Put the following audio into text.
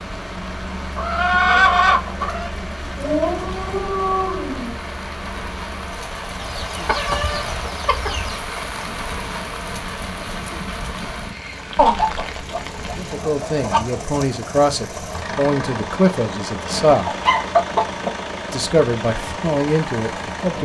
Difficult thing to get ponies across it, owing to the cliff edges at the south, discovered by falling into it.